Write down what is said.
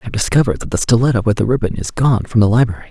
I've discovered that the stiletto with the ribbon is gone from the library.